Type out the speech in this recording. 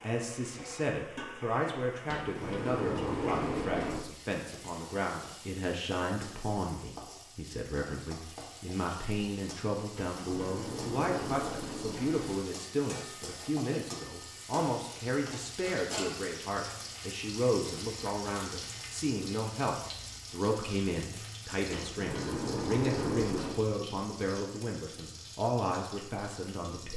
As Sissy said it, her eyes were attracted by another of the rotten fragments of fence upon the ground. "It has shined upon me," he said reverently, "in my pain and trouble down below." The wide prospect, so beautiful in its stillness but a few minutes ago, almost carried despair to her brave heart as she rose and looked all round her, seeing no help. The rope came in, tight and strings, and ring after ring was coiled upon the barrel of the windlass, and all eyes were fastened on the